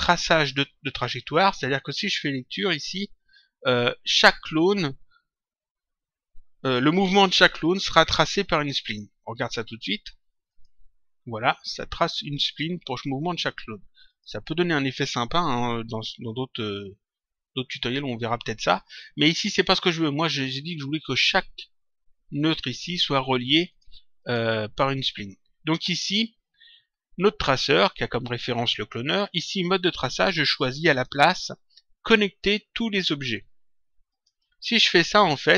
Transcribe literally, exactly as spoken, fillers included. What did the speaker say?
traçage de, de trajectoire, c'est-à-dire que si je fais lecture ici, euh, chaque clone, euh, le mouvement de chaque clone sera tracé par une spline. On regarde ça tout de suite. Voilà, ça trace une spline pour le mouvement de chaque clone. Ça peut donner un effet sympa, hein, dans d'autres euh, d'autres tutoriels, on verra peut-être ça. Mais ici, c'est pas ce que je veux. Moi, j'ai dit que je voulais que chaque neutre ici soit relié euh, par une spline. Donc ici, notre traceur, qui a comme référence le cloneur, ici, mode de traçage, je choisis à la place connecter tous les objets. Si je fais ça, en fait,